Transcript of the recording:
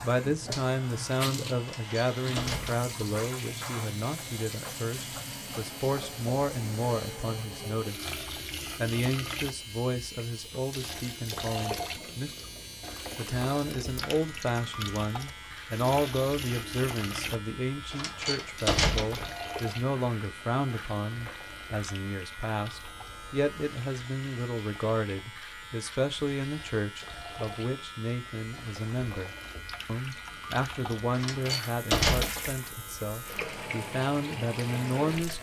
By this time the sound of a gathering crowd below, which he had not heeded at first, was forced more and more upon his notice, and the anxious voice of his oldest deacon calling, "The town is an old-fashioned one, and although the observance of the ancient church festival is no longer frowned upon, as in years past, yet it has been little regarded, especially in the church of which Nathan is a member." After the wonder had in part spent itself, he found that an enormous